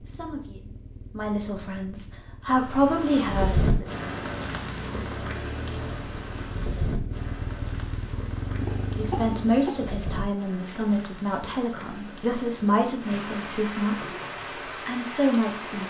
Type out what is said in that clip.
Some of you, my little friends, have probably heard that he spent most of his time on the summit of Mount Helicon. This might have made those hoof marks, and so might some